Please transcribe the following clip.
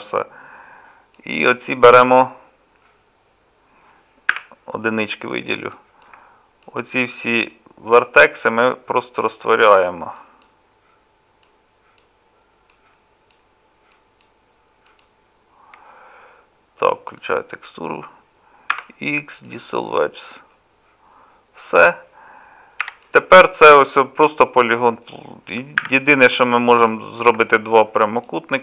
І оці беремо одинички виділю. Оці всі вертекси ми просто розтворяємо. Так, включаю текстуру. X Dissolve Edges. Все. Тепер це ось просто полігон. Єдине, що ми можемо зробити два прямокутники.